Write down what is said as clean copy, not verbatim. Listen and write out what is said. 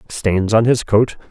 stains on his coat,